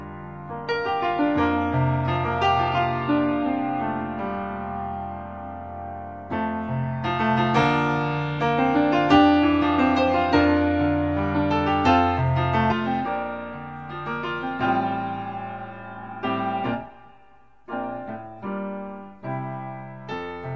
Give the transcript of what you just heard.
(no speech)